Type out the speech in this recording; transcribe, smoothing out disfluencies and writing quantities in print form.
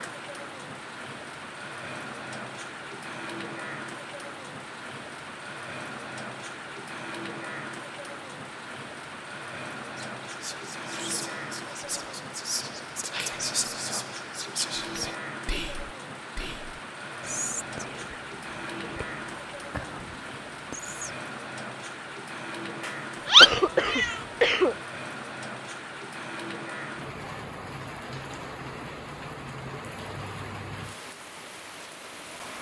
(no speech)